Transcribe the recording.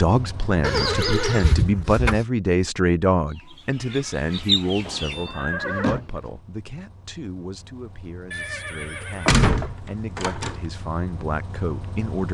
Dog's plan was to pretend to be but an everyday stray dog, and to this end he rolled several times in a mud puddle. The cat, too, was to appear as a stray cat, and neglected his fine black coat in order